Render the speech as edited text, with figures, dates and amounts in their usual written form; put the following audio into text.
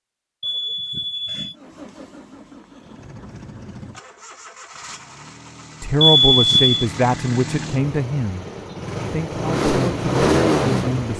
Terrible a shape is that in which it came to him. Think how poor the